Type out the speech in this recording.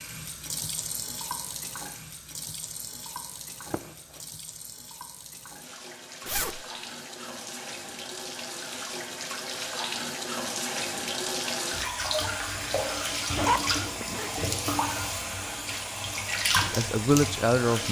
As a village elder of